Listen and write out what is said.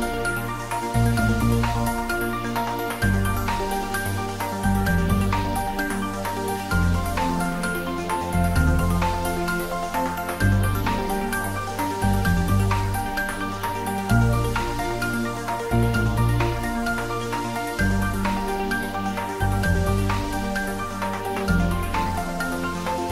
(no speech)